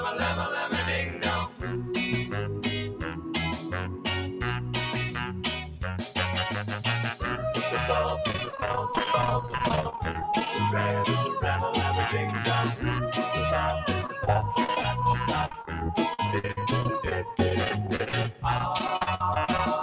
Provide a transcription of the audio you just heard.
(no speech)